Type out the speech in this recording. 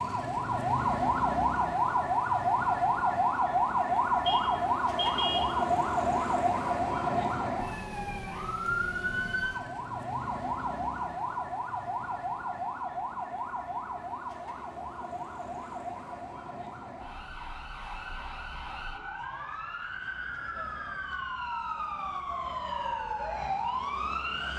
(no speech)